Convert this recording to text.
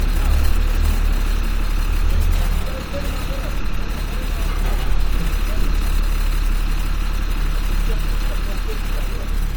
(no speech)